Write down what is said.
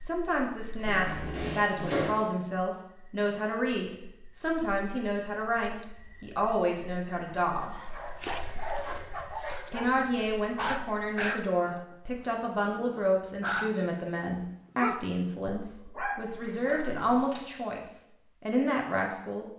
Sometimes the Snap, that is what he calls himself, knows how to read. Sometimes he knows how to write. He always knows how to daub. Thénardier went to the corner near the door, picked up a bundle of ropes and threw them at the men. Crafty insolence, was reserved and almost choice, and in that rascal